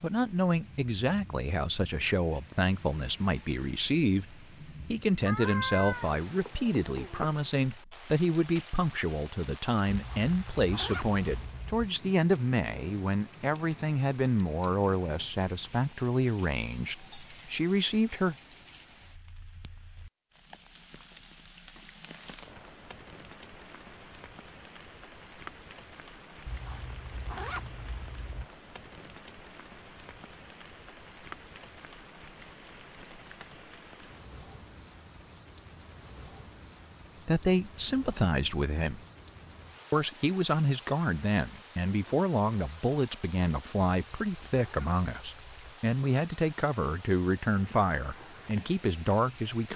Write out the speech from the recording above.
But not knowing exactly how such a show of thankfulness might be received, he contented himself by repeatedly promising that he would be punctual to the time and place appointed. Towards the end of May, when everything had been more or less satisfactorily arranged, she received her that they sympathized with him. Of course, he was on his guard then, and before long the bullets began to fly pretty thick among us, and we had to take cover to return fire and keep as dark as we could.